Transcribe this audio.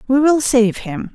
We will save him.